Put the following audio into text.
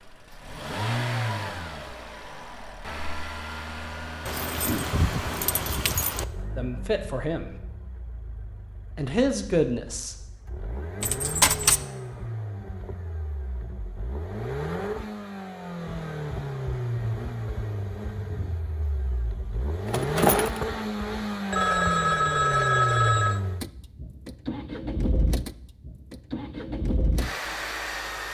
them fit for him and his goodness.